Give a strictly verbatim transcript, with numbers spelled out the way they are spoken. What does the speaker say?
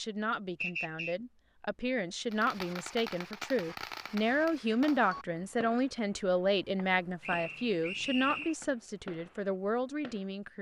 should not be confounded. Appearance should not be mistaken for truth. Narrow human doctrines that only tend to elate and magnify a few should not be substituted for the world-redeeming